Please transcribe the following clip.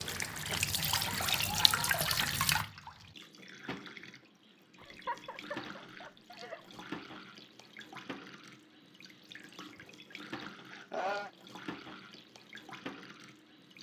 (no speech)